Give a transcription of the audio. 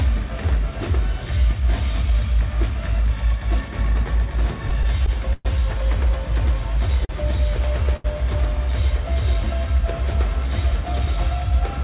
(no speech)